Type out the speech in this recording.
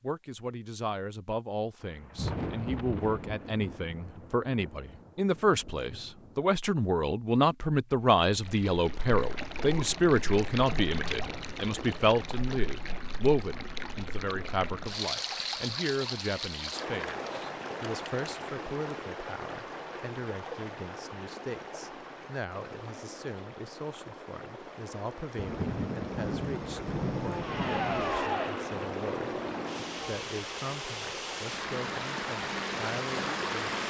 Work is what he desires above all things, and he will work at anything for anybody. In the first place, the Western world will not permit the rise of the yellow peril. Things spiritual cannot be imitated. They must be felt and lived, woven into the very fabric of life. And here the Japanese fails. It was first for political power and directed against new states. Now it has assumed a social form, is all-pervading, and has reached to the point of revolution and civil war that a compact thus broken in 20 violates its